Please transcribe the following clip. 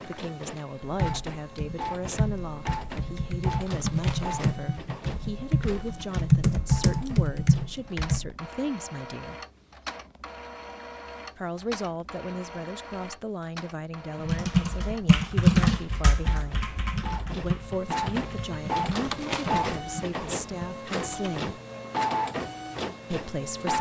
The King was now obliged to have David for a son-in-law, but he hated him as much as ever. He had agreed with Jonathan that certain words should mean certain things, my dear. Charles resolved that when his brothers crossed the line dividing Delaware and Pennsylvania, he would not be far behind. He went forth to meet the giant with nothing to help him save his staff and sling. Make place for